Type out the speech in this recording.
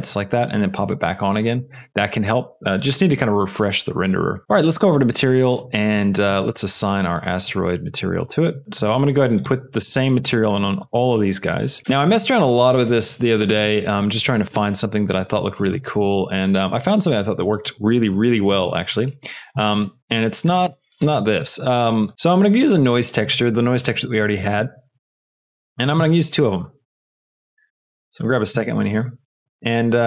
like that and then pop it back on again. That can help. Just need to kind of refresh the renderer. All right, let's go over to material and let's assign our asteroid material to it. So I'm going to go ahead and put the same material on all of these guys. Now I messed around a lot with this the other day, just trying to find something that I thought looked really cool. And I found something I thought that worked really, really well actually. And it's not this. So I'm going to use a noise texture, the noise texture that we already had. And I'm going to use 2 of them. So grab a second one here. And